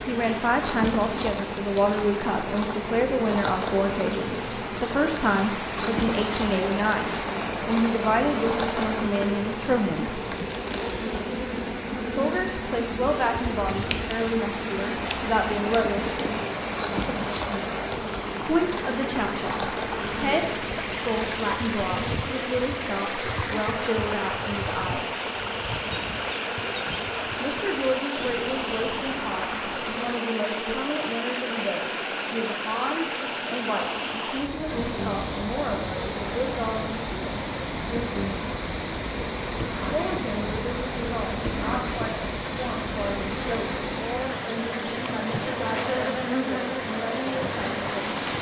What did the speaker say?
He ran 5 times altogether for the Waterloo Cup and was declared the winner on 4 occasions. The first time was in 1889, when he divided with his companion Truman. Shoulders placed well back in the body, fairly muscular, without being rugged. Points of the chow-chow. Head, skull, flat and broad, with little stop, well filled out into the eyes. Mr. George's greatly roasting pot is one of the most prominent manners of the day. He is a fond and white. His handsome as his cup, and moreover, is a good dog and food. Fullerton was a good dog, not quite formed for his shoulder, or in the Mr. Glasser and letting the